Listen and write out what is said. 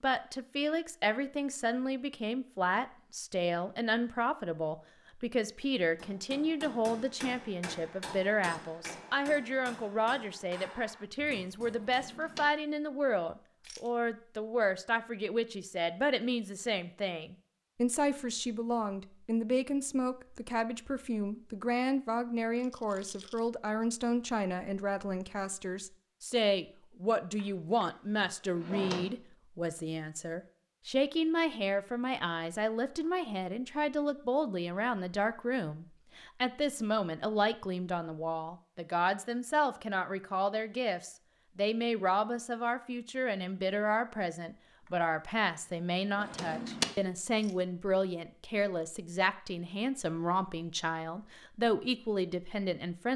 But to Felix, everything suddenly became flat, stale, and unprofitable because Peter continued to hold the championship of bitter apples. I heard your Uncle Roger say that Presbyterians were the best for fighting in the world. Or the worst, I forget which he said, but it means the same thing. In Cyphers she belonged. In the bacon smoke, the cabbage perfume, the grand Wagnerian chorus of hurled ironstone china and rattling casters. Say, what do you want, Master Reed? Was the answer. Shaking my hair from my eyes, I lifted my head and tried to look boldly around the dark room. At this moment, a light gleamed on the wall. The gods themselves cannot recall their gifts. They may rob us of our future and embitter our present, but our past they may not touch. In a sanguine, brilliant, careless, exacting, handsome, romping child, though equally dependent and friendly,